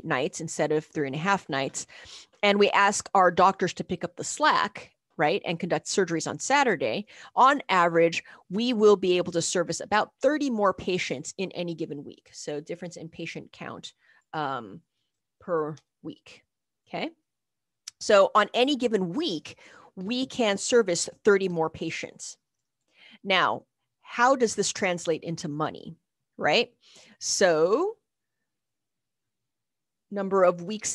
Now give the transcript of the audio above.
nights instead of 3.5 nights. And we ask our doctors to pick up the slack, right, and conduct surgeries on Saturday. On average, we will be able to service about 30 more patients in any given week. So difference in patient count per week, okay? So on any given week, we can service 30 more patients. Now, how does this translate into money, right? So number of weeks